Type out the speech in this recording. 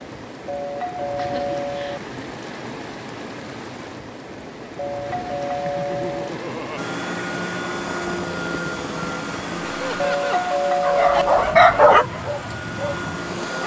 (no speech)